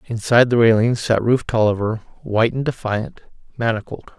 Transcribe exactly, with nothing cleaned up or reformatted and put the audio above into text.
Inside the railings sat Rufe Tolliver, white and defiant, manacled.